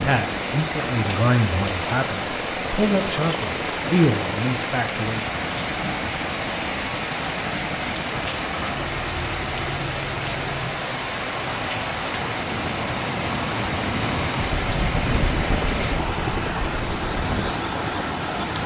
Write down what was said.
Cat, instantly divining what had happened, pulled up sharply, wheeled, and raced back towards them.